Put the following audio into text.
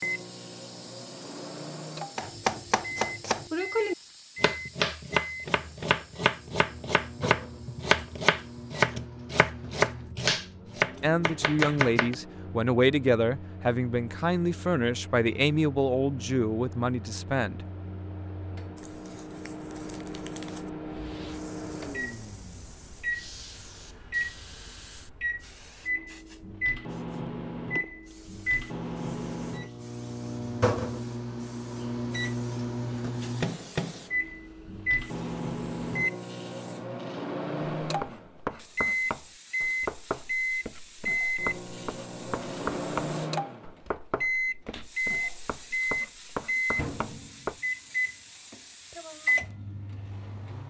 Brokoli. And the two young ladies went away together, having been kindly furnished by the amiable old Jew with money to spend.